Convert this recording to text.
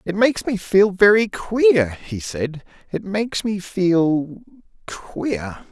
"It makes me feel very queer," he said. "It makes me feel queer."